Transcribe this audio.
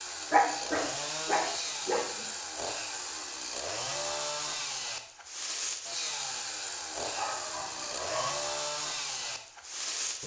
(no speech)